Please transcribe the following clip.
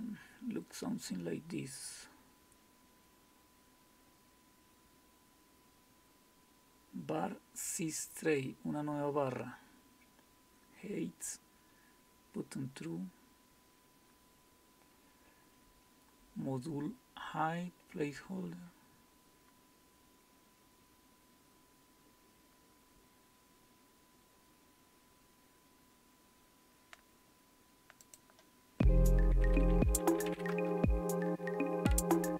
looks something like this. Bar sys3, una nueva barra. Heights, button true. Module height, placeholder.